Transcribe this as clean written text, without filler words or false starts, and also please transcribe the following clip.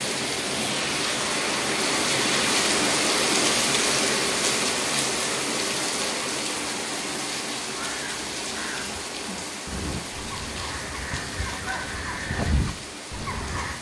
(no speech)